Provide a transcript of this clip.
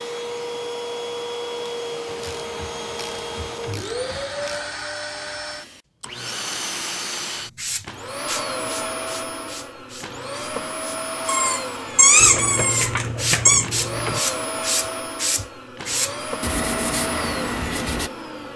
(no speech)